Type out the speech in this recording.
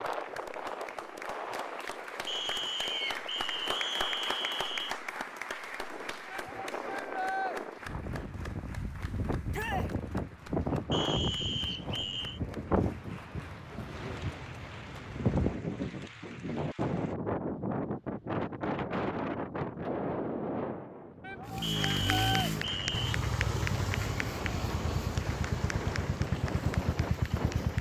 (no speech)